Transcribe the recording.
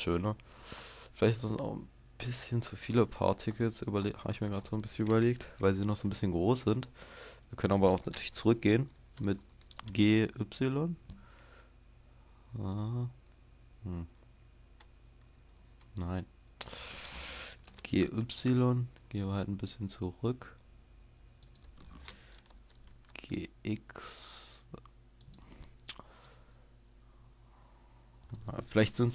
schöner. Vielleicht sind auch ein bisschen zu viele Paar-Tickets, habe ich mir gerade so ein bisschen überlegt, weil sie noch so ein bisschen groß sind. Wir können aber auch natürlich zurückgehen mit GY. Nein. GY, gehen wir halt ein bisschen zurück. GX. Vielleicht sind